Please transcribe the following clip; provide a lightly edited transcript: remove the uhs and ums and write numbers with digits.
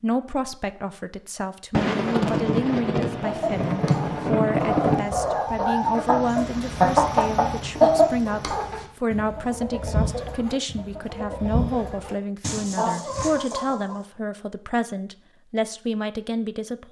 No prospect offered itself to me but a lingering death by famine, or at the best by being overwhelmed in the first gale which would spring up, for in our present exhausted condition we could have no hope of living through another. Poor to tell them of her for the present, lest we might again be disappointed.